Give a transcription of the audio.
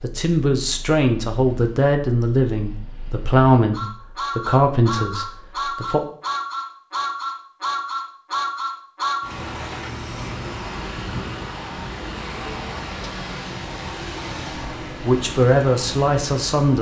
The timbers strain to hold the dead and the living, the ploughmen, the carpenters, the which forever slice asunder